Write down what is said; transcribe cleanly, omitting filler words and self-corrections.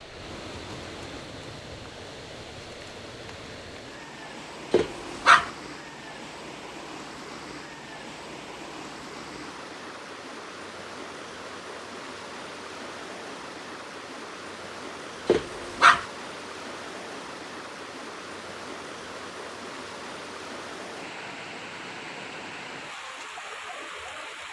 (no speech)